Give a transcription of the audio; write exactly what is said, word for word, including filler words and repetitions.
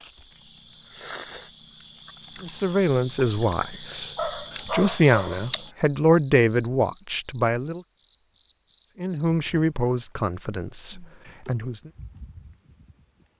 Surveillance is wise. Josiana had Lord David watched by a little in whom she reposed confidence, and whose